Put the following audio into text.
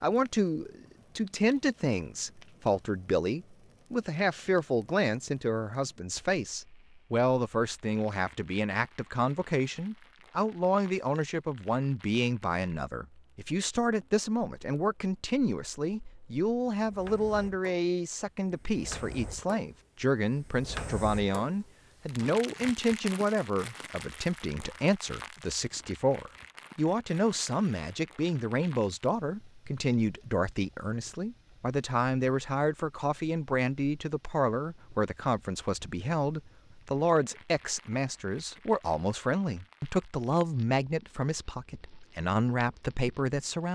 I want to tend to things," faltered Billy, with a half-fearful glance into her husband's face. "Well, the first thing will have to be an act of convocation, outlawing the ownership of one being by another. If you start at this moment and work continuously, you'll have a little under a second apiece for each slave." Jurgen, Prince Trevannion, had no intention whatever of attempting to answer the 64. "You ought to know some magic, being the Rainbow's daughter," continued Dorothy earnestly. By the time they retired for coffee and brandy to the parlor where the conference was to be held, the Lord's ex-masters were almost friendly. He took the love magnet from his pocket and unwrapped the paper that surrounded